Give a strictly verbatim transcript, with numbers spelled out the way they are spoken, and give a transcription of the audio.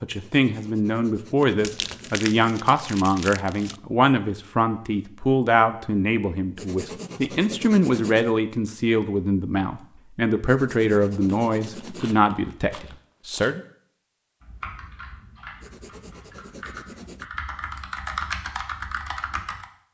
Such a thing has been known before this as a young costermonger having one of his front teeth pulled out to enable him to whistle. The instrument was readily concealed within the mouth, and the perpetrator of the noise could not be detected. Certain?